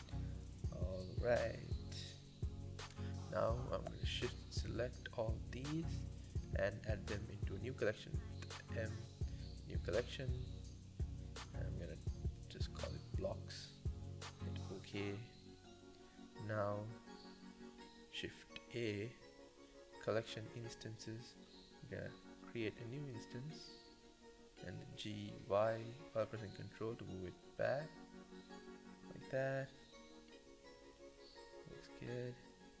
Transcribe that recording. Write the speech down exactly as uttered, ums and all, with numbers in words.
Alright, now I'm going to shift select all these and add them into a new collection. M new collection. I'm going to just call it blocks. Hit OK. Now shift A, collection instances. I'm going to create a new instance, and G Y while pressing control to move it back like that. Looks good.